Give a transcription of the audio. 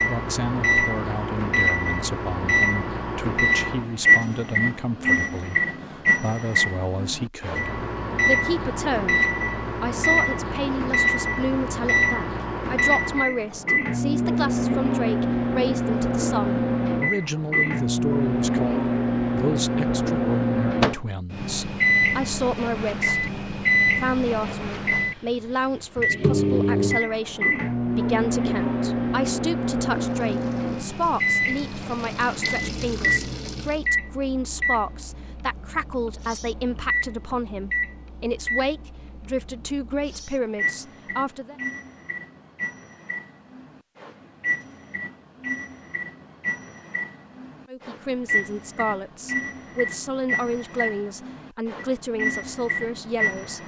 Roxana poured out endearments upon him, to which he responded uncomfortably, but as well as he could. The keeper turned. I saw its palely lustrous blue metallic back. I dropped my wrist, seized the glasses from Drake, raised them to the sun. Originally, the story was called Those Extraordinary Twins. I sought my wrist, found the artery, made allowance for its possible acceleration, began to count. I stooped to touch Drake. Sparks leaped from my outstretched fingers, great green sparks that crackled as they impacted upon him. In its wake drifted 2 great pyramids. After that, smoky crimsons and scarlets, with sullen orange glowings and glitterings of sulphurous yellows.